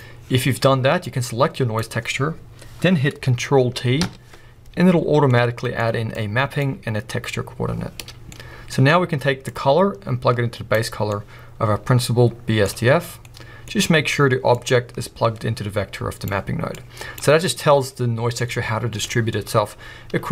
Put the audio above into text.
If you've done that, you can select your noise texture, then hit Ctrl-T, and it'll automatically add in a mapping and a texture coordinate. So now we can take the color and plug it into the base color of our principled BSDF. Just make sure the object is plugged into the vector of the mapping node. So that just tells the noise texture how to distribute itself across